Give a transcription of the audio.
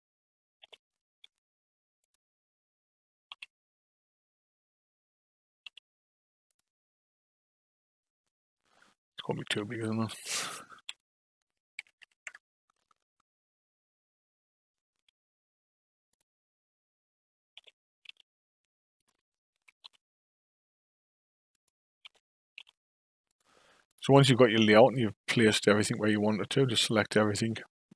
Komik több igazán. So once you've got your layout and you've placed everything where you want it to, just select everything